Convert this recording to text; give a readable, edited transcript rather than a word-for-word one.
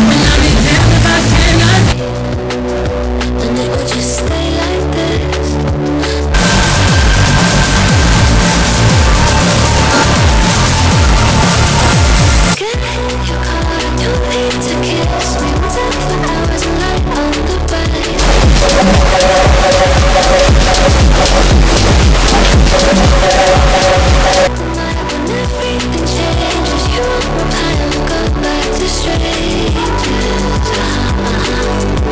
(no speech)